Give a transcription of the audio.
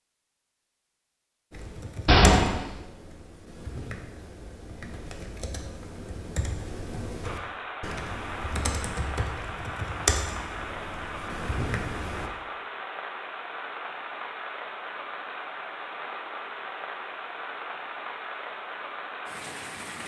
(no speech)